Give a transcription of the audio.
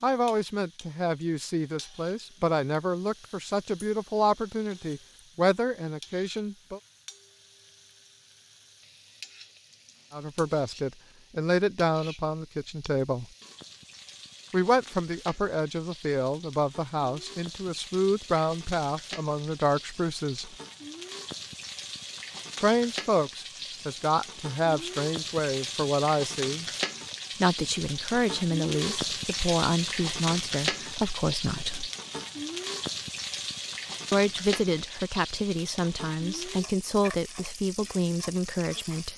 I've always meant to have you see this place, but I never looked for such a beautiful opportunity. Weather and occasion out of her basket and laid it down upon the kitchen table. We went from the upper edge of the field above the house into a smooth brown path among the dark spruces. Strange folks has got to have strange ways for what I see. Not that she would encourage him in the least, the poor uncouth monster. Of course not. George visited her captivity sometimes and consoled it with feeble gleams of encouragement.